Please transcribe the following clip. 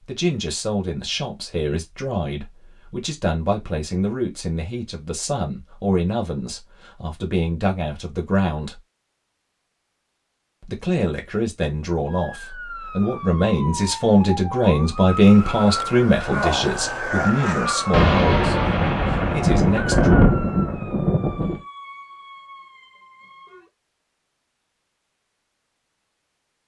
The ginger sold in the shops here is dried, which is done by placing the roots in the heat of the sun or in ovens after being dug out of the ground. The clear liquor is then drawn off, and what remains is formed into grains by being passed through metal dishes with numerous small holes. It is next drawn.